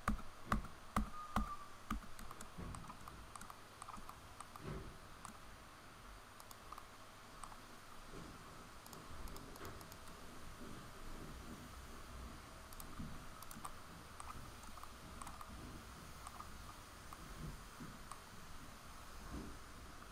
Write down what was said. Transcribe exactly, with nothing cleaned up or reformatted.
(no speech)